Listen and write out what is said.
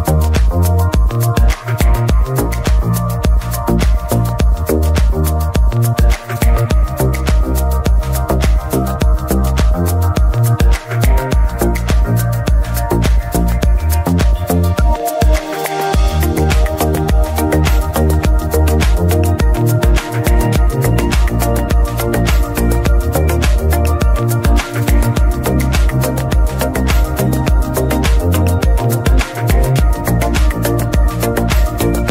(no speech)